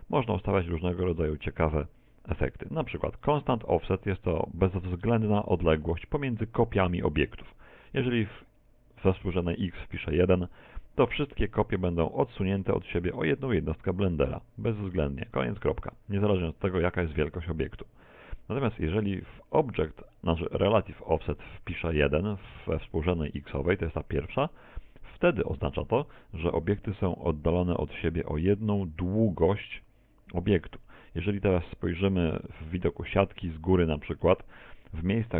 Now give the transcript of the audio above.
można ustawiać różnego rodzaju ciekawe efekty. Na przykład constant offset jest to bezwzględna odległość pomiędzy kopiami obiektów. Jeżeli we współrzędnej x wpiszę 1, to wszystkie kopie będą odsunięte od siebie o 1 jednostkę blendera. Bezwzględnie. Koniec, kropka. Niezależnie od tego, jaka jest wielkość obiektu. Natomiast jeżeli w relative offset wpiszę 1 we współrzędnej x-owej, to jest ta pierwsza, wtedy oznacza to, że obiekty są oddalone od siebie o 1 długość obiektu. Jeżeli teraz spojrzymy w widoku siatki z góry na przykład, w miejscach,